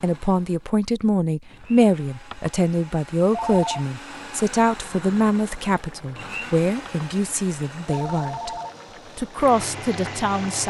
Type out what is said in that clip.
And upon the appointed morning, Miriam, attended by the old clergyman, set out for the mammoth capital, where in due season they arrived. To cross to the town side.